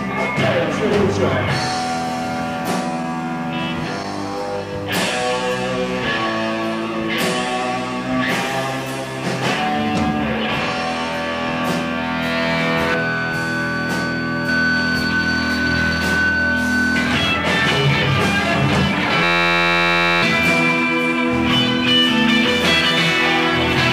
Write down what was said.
(no speech)